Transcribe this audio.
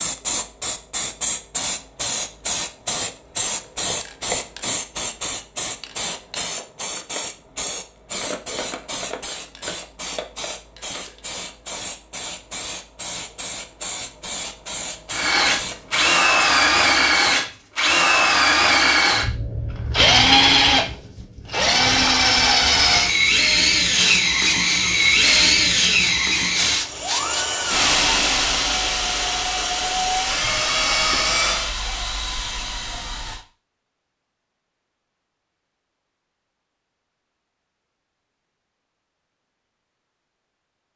(no speech)